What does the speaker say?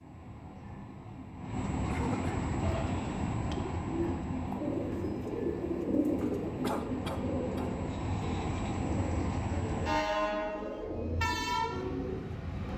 (no speech)